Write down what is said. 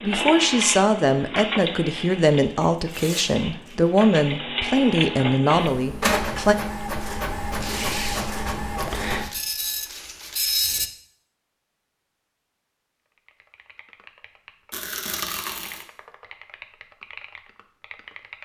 Before she saw them, Edna could hear them in altercation. The woman, plainly an anomaly,